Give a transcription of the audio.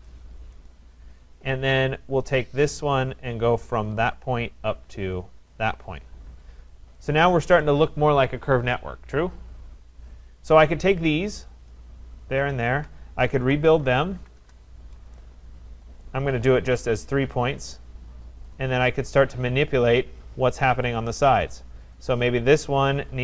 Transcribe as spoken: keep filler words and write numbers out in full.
And then we'll take this one and go from that point up to that point. So now we're starting to look more like a curved network, true? So I could take these, there and there. I could rebuild them. I'm going to do it just as three points. And then I could start to manipulate what's happening on the sides. So maybe this one needs